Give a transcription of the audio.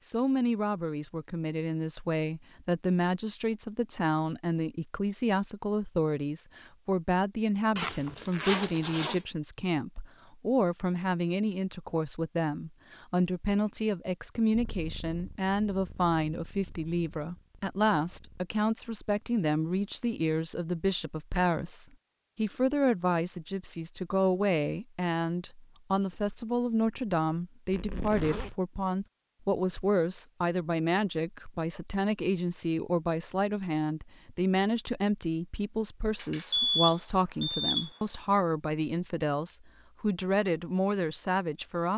So many robberies were committed in this way that the magistrates of the town and the ecclesiastical authorities forbade the inhabitants from visiting the Egyptians' camp or from having any intercourse with them, under penalty of excommunication and of a fine of 50 livres. At last, accounts respecting them reached the ears of the Bishop of Paris. He further advised the gypsies to go away, and, on the festival of Notre Dame, they departed for Pont. What was worse, either by magic, by satanic agency, or by sleight of hand, they managed to empty people's purses whilst talking to them. Most horror by the infidels, who dreaded more their savage ferocity